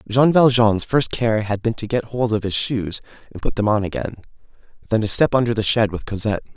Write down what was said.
Jean Valjean's first care had been to get hold of his shoes and put them on again, then to step under the shed with Cosette.